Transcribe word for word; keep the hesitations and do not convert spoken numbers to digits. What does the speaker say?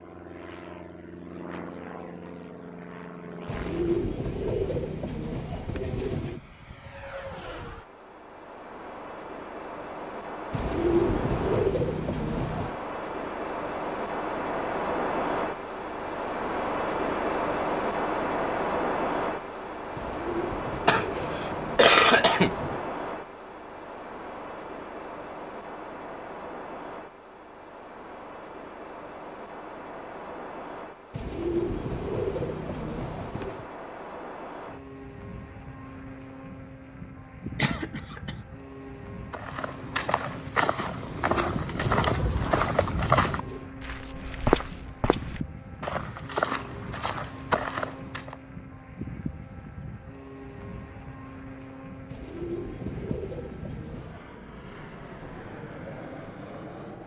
(no speech)